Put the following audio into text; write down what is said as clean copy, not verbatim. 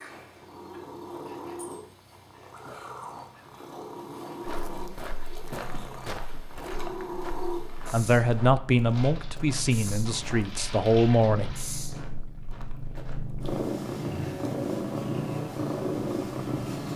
And there had not been a monk to be seen in the streets the whole morning.